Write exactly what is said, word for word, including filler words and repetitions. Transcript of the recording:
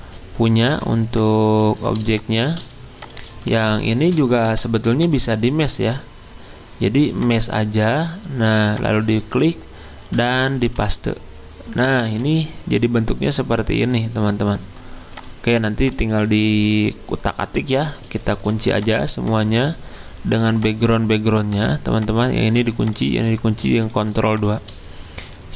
punya untuk objeknya. Yang ini juga sebetulnya bisa di mesh ya. Jadi mesh aja. Nah, lalu diklik dan dipaste. Nah, ini jadi bentuknya seperti ini, teman-teman. Oke, nanti tinggal di utak-atik ya. Kita kunci aja semuanya dengan background-backgroundnya, teman-teman. Yang ini dikunci, yang ini dikunci dengan kontrol dua.